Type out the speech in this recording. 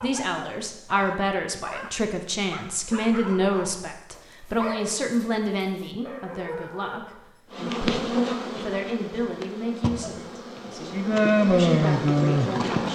These elders, our betters by a trick of chance, commanded no respect, but only a certain blend of envy of their good luck, and for their inability to make use of it.